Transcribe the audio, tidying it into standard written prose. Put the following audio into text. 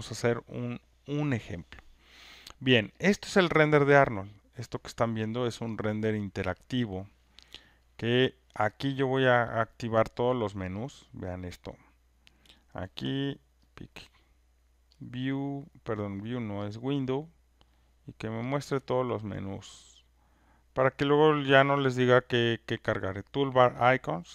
a hacer un ejemplo. Bien, esto es el render de Arnold. Esto que están viendo es un render interactivo, que aquí yo voy a activar todos los menús. Vean esto. Aquí, View no es Window, y que me muestre todos los menús, para que luego ya no les diga que cargar. Toolbar Icons,